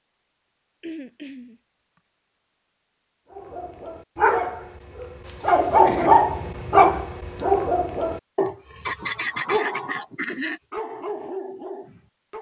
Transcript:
(no speech)